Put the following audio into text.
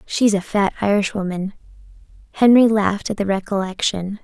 She's a fat Irish woman. Henry laughed at the recollection.